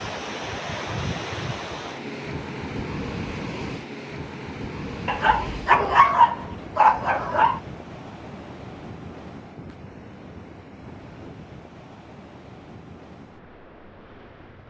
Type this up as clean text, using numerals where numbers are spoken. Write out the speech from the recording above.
(no speech)